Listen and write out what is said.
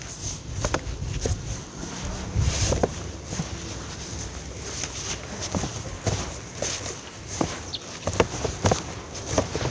(no speech)